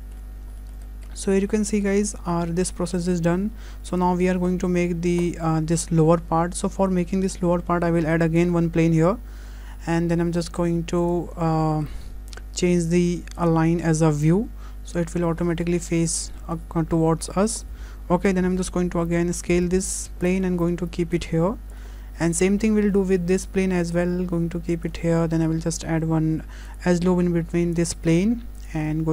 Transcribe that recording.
So here you can see guys, this process is done. So now we are going to make the this lower part. So for making this lower part, I will add again one plane here, and then I'm just going to change the align as a view, so it will automatically face towards us. Okay, then I'm just going to again scale this plane and going to keep it here, and same thing we'll do with this plane as well, going to keep it here. Then I will just add one edge loop in between this plane and